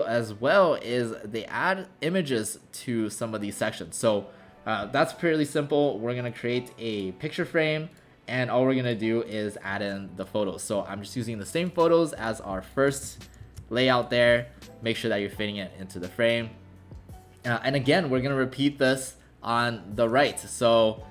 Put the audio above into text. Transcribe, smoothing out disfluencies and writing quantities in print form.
as well is they add images to some of these sections. So that's pretty simple. We're gonna create a picture frame, and all we're gonna do is add in the photos. So I'm just using the same photos as our first layout there. Make sure that you're fitting it into the frame. And again, we're gonna repeat this on the right. So